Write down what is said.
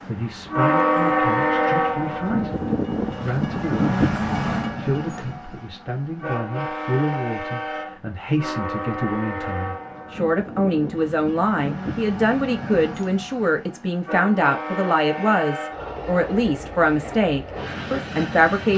Then he sprang from the couch, dreadfully frightened, ran to the well, filled a cup that was standing by him full of water, and hastened to get away in time. Short of owning to his own lie, he had done what he could to ensure its being found out for the lie it was, or at least for a mistake, and fabrication